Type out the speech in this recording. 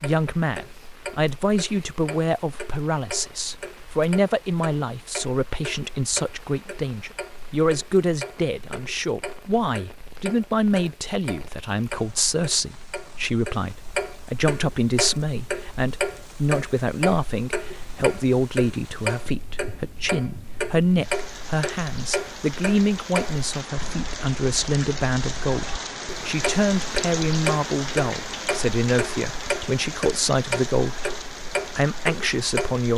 Young man, I advise you to beware of paralysis, for I never in my life saw a patient in such great danger. You're as good as dead, I'm sure. Why, didn't my maid tell you that I am called Circe? She replied. I jumped up in dismay, and, not without laughing, helped the old lady to her feet, her chin, her neck, her hands, the gleaming whiteness of her feet under a slender band of gold. She turned Parian marble dull, said Oenothea, when she caught sight of the gold. I am anxious upon your